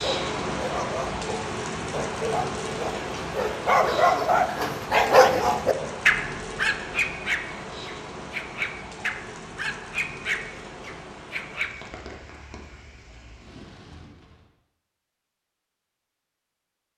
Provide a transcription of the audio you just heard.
(no speech)